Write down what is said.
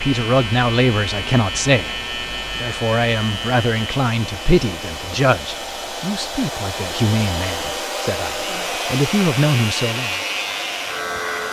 Peter Rugg now labours I cannot say. Therefore I am rather inclined to pity than to judge. You speak like a humane man, said I, and if you have known him so long...